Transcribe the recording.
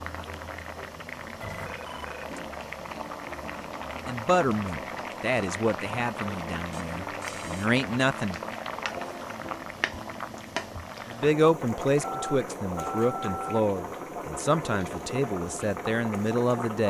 And buttermilk, that is what they have for me down there. And there ain't nothing. The big open place betwixt them was roofed and floored, and sometimes the table was set there in the middle of the day.